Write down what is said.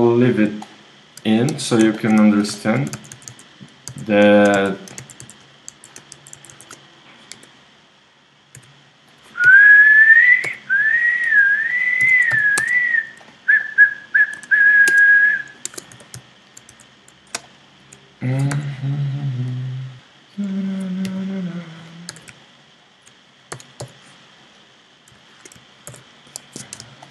I'll leave it in so you can understand that